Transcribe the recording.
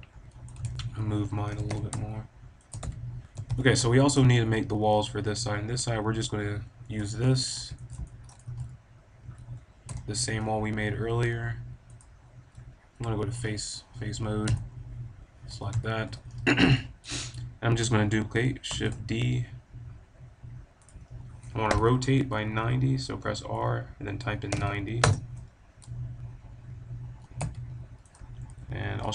move mine a little bit more. Okay, so we also need to make the walls for this side. And this side, we're just going to use this, the same wall we made earlier. I'm going to go to face mode, select that. I'm just going to duplicate, Shift D. I want to rotate by 90, so press R and then type in 90. And I'll